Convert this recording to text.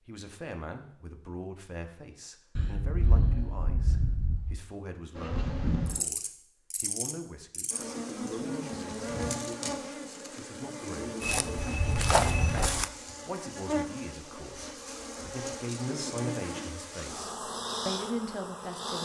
He was a fair man with a broad, fair face and very light blue eyes. His forehead was low and broad. He wore no whiskers. It was not grey. White it was with years, of course, but yet it gave no sign of age in his face. They did until the festival.